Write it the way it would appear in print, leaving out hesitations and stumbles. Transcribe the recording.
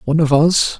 One of us?